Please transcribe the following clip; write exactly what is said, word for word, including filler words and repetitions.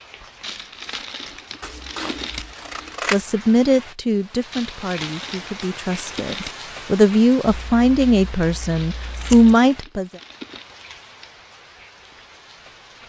was submitted to different parties who could be trusted, with a view of finding a person who might possess